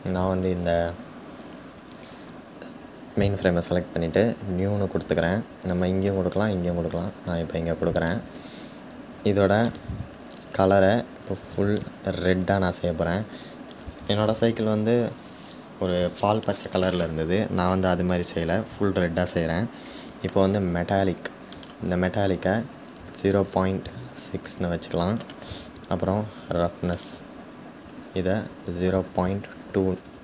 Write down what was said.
நான் வந்து இந்த மெயின் ஃப்ரேமை செலக்ட் பண்ணிவிட்டு நியூன்னு கொடுத்துக்கிறேன். நம்ம இங்கேயும் கொடுக்கலாம், இங்கேயும் கொடுக்கலாம். நான் இப்போ இங்கே கொடுக்குறேன். இதோட கலரை இப்போ ஃபுல் ரெட்டாக நான் செய்ய போகிறேன். என்னோடய சைக்கிள் வந்து ஒரு பால் பச்சை கலரில் இருந்தது. நான் வந்து அது மாதிரி செய்யலை, ஃபுல் ரெட்டாக செய்கிறேன். இப்போ வந்து மெட்டாலிக், இந்த மெட்டாலிக்கை 0.6ன்னு வச்சுக்கலாம். அப்புறம் ரஃப்னஸ் இதை 0.2